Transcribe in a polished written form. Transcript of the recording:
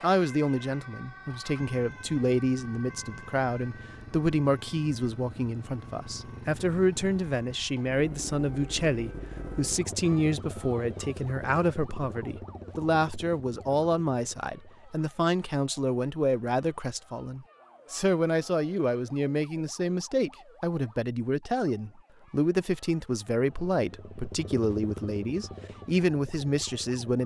I was the only gentleman. I was taking care of 2 ladies in the midst of the crowd, and the witty marquise was walking in front of us. After her return to Venice, she married the son of Uccelli, who 16 years before had taken her out of her poverty. The laughter was all on my side, and the fine councillor went away rather crestfallen. Sir, when I saw you, I was near making the same mistake. I would have betted you were Italian. Louis XV was very polite, particularly with ladies, even with his mistresses when